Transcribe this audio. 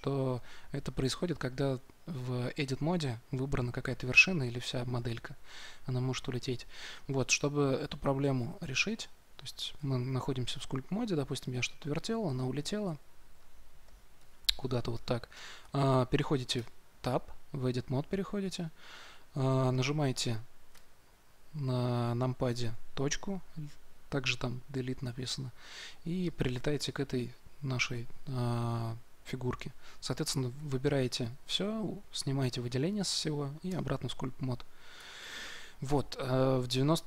то это происходит, когда в Edit моде выбрана какая-то вершина или вся моделька, она может улететь. Вот, чтобы эту проблему решить, то есть мы находимся в Sculpt моде, допустим, я что-то вертел, она улетела куда-то вот так. Переходите в Tab, в Edit Mode переходите, нажимаете на нампаде точку, также там Delete написано, и прилетаете к этой нашей фигурке. Соответственно, выбираете все, снимаете выделение с всего и обратно в Sculpt Mode. Вот, в 90